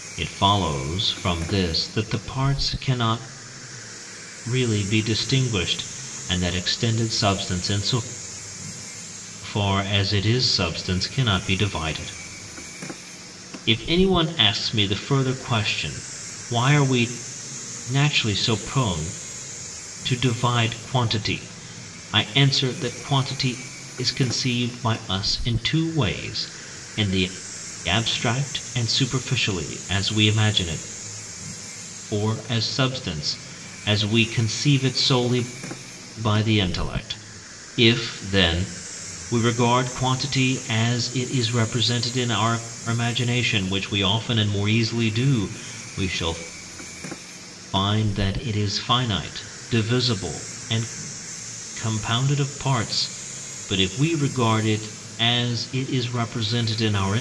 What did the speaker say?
It follows from this that the parts cannot really be distinguished, and that extended substance, in so far as it is substance, cannot be divided. If anyone asks me the further question, why are we naturally so prone to divide quantity, I answer that quantity is conceived by us in two ways, in the abstract and superficially as we imagine it, or as substance as we conceive it solely by the intellect. If, then, we regard quantity as it is represented in our imagination, which we often and more easily do, we shall find that it is finite, divisible, and compounded of parts. But if we regard it as it is represented in our